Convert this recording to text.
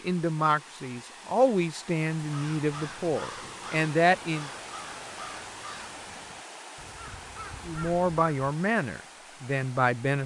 in democracies always stand in need of the poor, and that in more by your manner than by benefit.